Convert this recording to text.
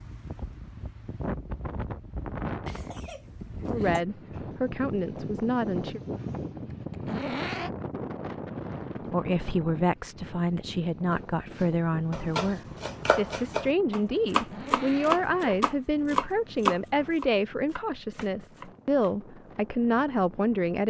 Red, her countenance was not uncheerful. Or if he were vexed to find that she had not got further on with her work. This is strange indeed, when your eyes have been reproaching them every day for incautiousness. Still, I could not help wondering at